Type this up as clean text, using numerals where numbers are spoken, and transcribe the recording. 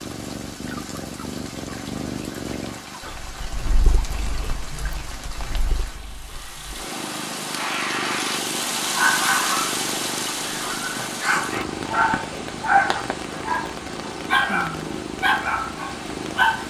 (no speech)